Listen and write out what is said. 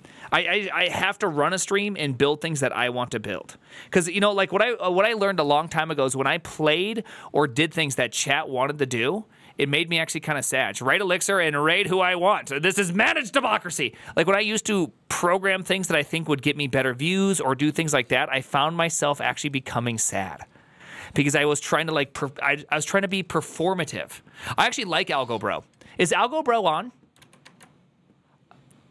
I have to run a stream and build things that I want to build. Because, you know, like what I learned a long time ago is when I played or did things that chat wanted to do, it made me actually kind of sad. Right Elixir and raid who I want. This is managed democracy. Like when I used to program things that I think would get me better views or do things like that, I found myself actually becoming sad. Because I was trying to like, I was trying to be performative. I actually like Algo Bro. Is Algo Bro on?